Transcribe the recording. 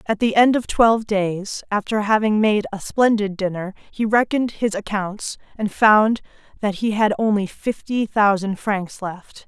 At the end of 12 days, after having made a splendid dinner, he reckoned his accounts and found that he had only 50,000 francs left.